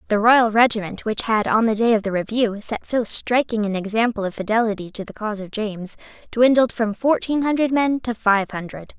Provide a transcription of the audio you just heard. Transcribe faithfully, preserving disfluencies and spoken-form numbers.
The Royal Regiment, which had, on the day of the review, set so striking an example of fidelity to the cause of James, dwindled from fourteen hundred men to five hundred.